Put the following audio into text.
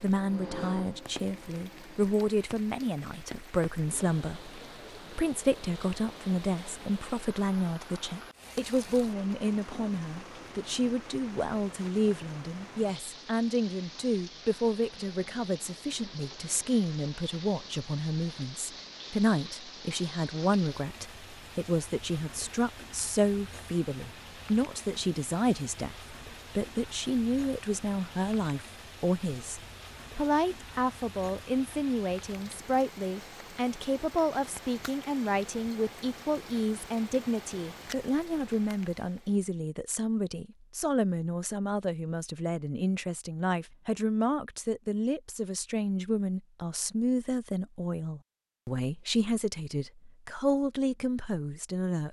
The man retired cheerfully, rewarded for many a night of broken slumber. Prince Victor got up from the desk and proffered Lanyard the cheque. It was borne in upon her that she would do well to leave London, yes, and England too, before Victor recovered sufficiently to scheme and put a watch upon her movements. Tonight, if she had one regret, it was that she had struck so feebly. Not that she desired his death, but that she knew it was now her life or his. Polite, affable, insinuating, sprightly, and capable of speaking and writing with equal ease and dignity. But Lanyard remembered uneasily that somebody, Solomon or some other who must have led an interesting life, had remarked that the lips of a strange woman are smoother than oil. She hesitated, coldly composed and alert.